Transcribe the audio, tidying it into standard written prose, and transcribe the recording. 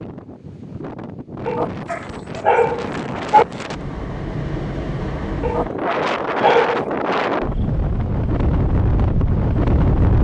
(no speech)